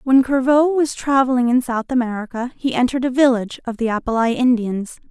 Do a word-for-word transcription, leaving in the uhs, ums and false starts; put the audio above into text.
When Corveau was traveling in South America, he entered a village of the Apalai Indians.